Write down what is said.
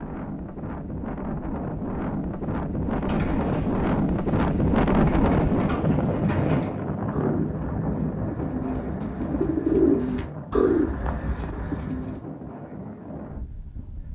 (no speech)